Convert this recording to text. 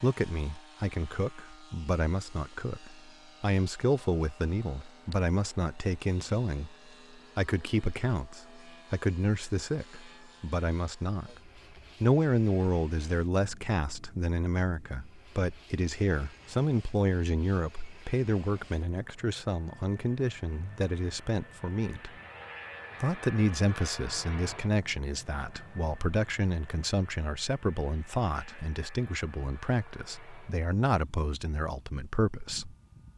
Look at me, I can cook, but I must not cook. I am skillful with the needle, but I must not take in sewing. I could keep accounts, I could nurse the sick, but I must not. Nowhere in the world is there less caste than in America, but it is here. Some employers in Europe pay their workmen an extra sum on condition that it is spent for meat. Thought that needs emphasis in this connection is that, while production and consumption are separable in thought and distinguishable in practice, they are not opposed in their ultimate purpose.